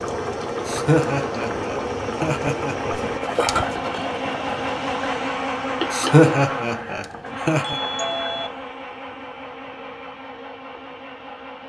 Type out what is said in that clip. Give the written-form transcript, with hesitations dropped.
(no speech)